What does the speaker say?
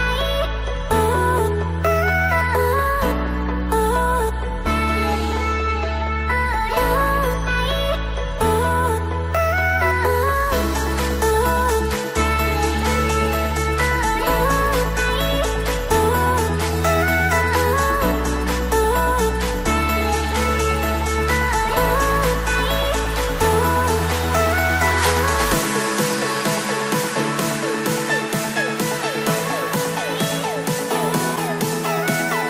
(no speech)